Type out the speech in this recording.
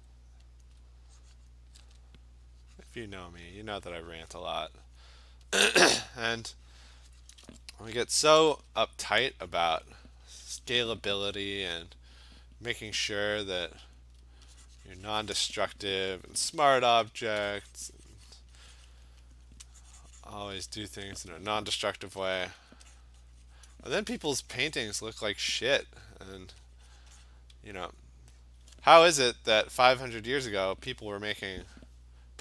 If you know me, you know that I rant a lot. And we get so uptight about scalability and making sure that you're non-destructive and smart objects, and always do things in a non-destructive way. And then people's paintings look like shit. And, you know, how is it that 500 years ago people were making